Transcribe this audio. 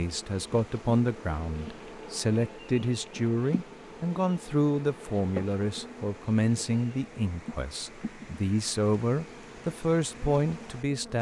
has got upon the ground, selected his jury, and gone through the formularies for commencing the inquest. These over, the first point to be established